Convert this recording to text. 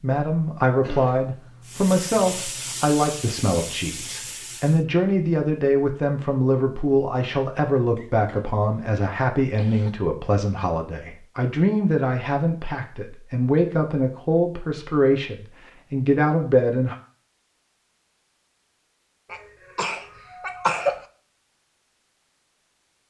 "Madam," I replied, "for myself, I like the smell of cheese, and the journey the other day with them from Liverpool I shall ever look back upon as a happy ending to a pleasant holiday. I dream that I haven't packed it, and wake up in a cold perspiration, and get out of bed and..."